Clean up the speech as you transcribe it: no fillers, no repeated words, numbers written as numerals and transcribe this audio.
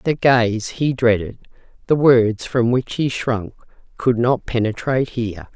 The gaze he dreaded, the words from which he shrunk, could not penetrate here.